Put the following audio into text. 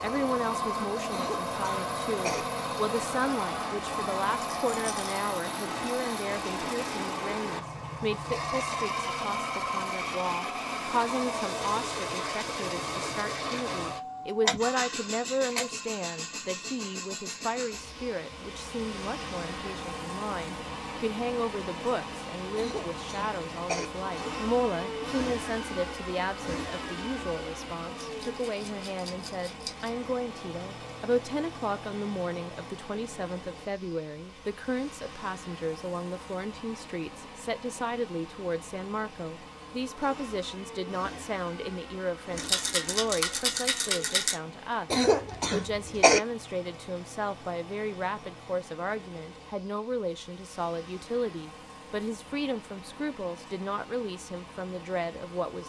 Everyone else was motionless and silent too, while the sunlight, which for the last quarter of an hour had here and there been piercing the grayness, made fitful streaks across the convent wall, causing some awe-stricken spectators to start timidly. It was what I could never understand, that he, with his fiery spirit, which seemed much more impatient than mine, could hang over the books and live with shadows all his life. Mola, keenly sensitive to the absence of the usual response, took away her hand and said, "I am going, Tito." About 10 o'clock on the morning of the 27th of February, the currents of passengers along the Florentine streets set decidedly towards San Marco. These propositions did not sound in the ear of Francesco Valori precisely as they sound to us, which, as he had demonstrated to himself by a very rapid course of argument, had no relation to solid utility. But his freedom from scruples did not release him from the dread of what was